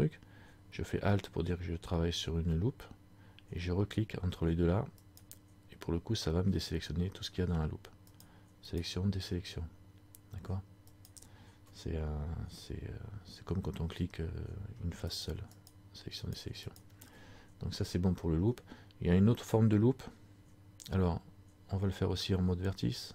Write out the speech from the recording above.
Je fais Alt pour dire que je travaille sur une loupe et je reclique entre les deux là et pour le coup ça va me désélectionner tout ce qu'il y a dans la loupe. Sélection, désélection, d'accord? C'est comme quand on clique une face seule, sélection, désélection. Donc ça c'est bon pour le loop. Il y a une autre forme de loop, alors on va le faire aussi en mode vertice.